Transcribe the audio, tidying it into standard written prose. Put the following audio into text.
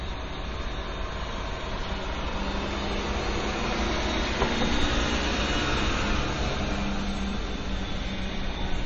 (no speech)